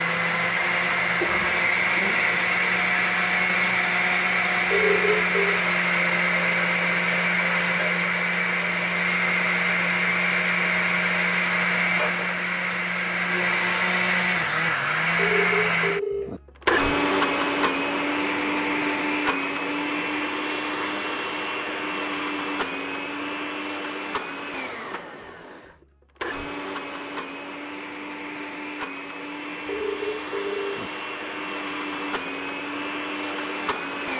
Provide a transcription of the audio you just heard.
(no speech)